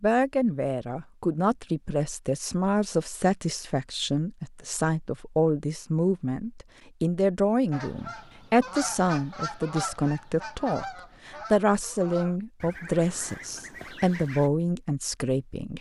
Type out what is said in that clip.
Berg and Vera could not repress their smiles of satisfaction at the sight of all this movement in their drawing room, at the sound of the disconnected talk, the rustling of dresses, and the bowing and scraping.